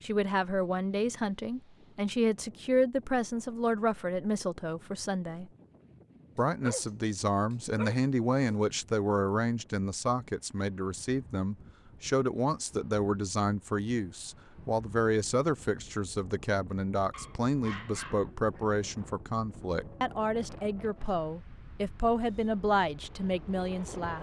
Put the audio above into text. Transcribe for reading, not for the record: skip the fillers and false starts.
She would have her one day's hunting, and she had secured the presence of Lord Rufford at Mistletoe for Sunday. Brightness of these arms and the handy way in which they were arranged in the sockets made to receive them showed at once that they were designed for use, while the various other fixtures of the cabin and docks plainly bespoke preparation for conflict. That artist Edgar Poe, if Poe had been obliged to make millions laugh.